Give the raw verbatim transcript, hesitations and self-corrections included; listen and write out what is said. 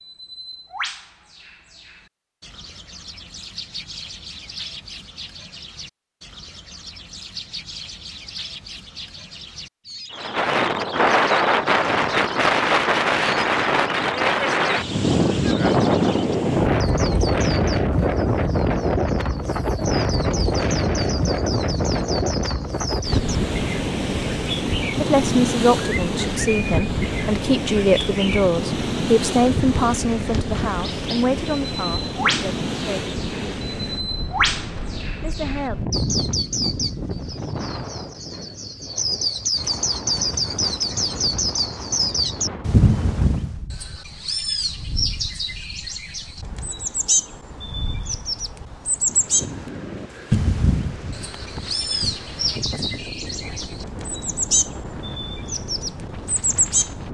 Lest Missus Octagon should see him and keep Juliet within doors, he abstained from passing in front of the house and waited on the path which led to the station. Mister Hale.